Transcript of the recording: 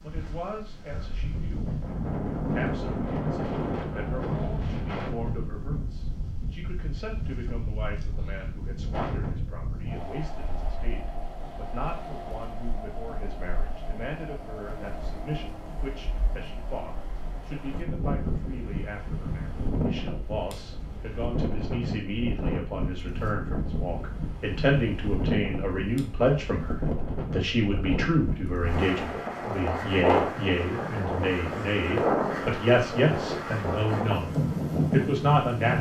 But it was, as she knew, absolutely necessary that her home should be informed of her births. She could consent to become the wife of the man who had squandered his property and wasted his estate, but not of one who, before his marriage, demanded of her that submission, which, as she thought, should be given by her freely after her marriage. Michel Voss had gone to his niece immediately upon his return from his walk, intending to obtain a renewed pledge from her that she would be true to her engagement. The yea, and nay, nay, but yes, yes, and no, no. It was not a natural